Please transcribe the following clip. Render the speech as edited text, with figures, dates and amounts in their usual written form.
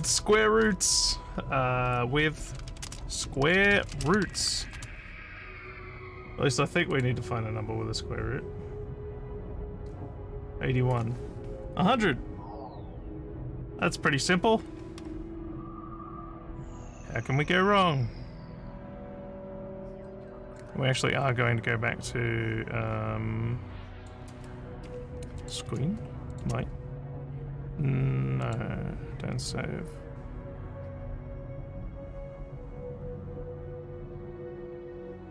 square roots with square roots. At least I think we need to find a number with a square root. 81. 100! That's pretty simple. How can we go wrong? We actually are going to go back to screen. Wait. No, don't save.